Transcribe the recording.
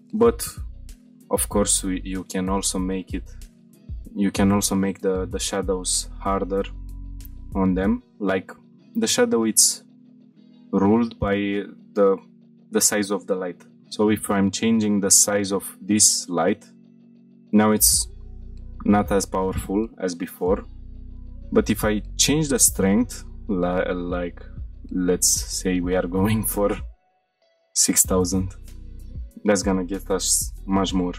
but of course you can also make the shadows harder on them. Like the shadow, it's ruled by the size of the light. So if I'm changing the size of this light, now it's not as powerful as before. But if I change the strength, like let's say we are going for 6000, that's gonna get us much more.